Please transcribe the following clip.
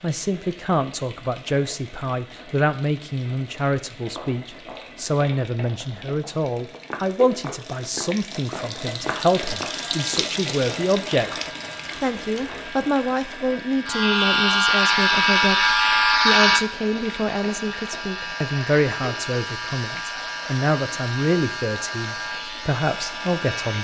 I simply can't talk about Josie Pye without making an uncharitable speech, so I never mention her at all. I wanted to buy something from him to help him in such a worthy object. Thank you, but my wife won't need to remind Mrs. Ellsworth of her debt. The answer came before Alison could speak. I've been very hard to overcome it, and now that I'm really 13, perhaps I'll get on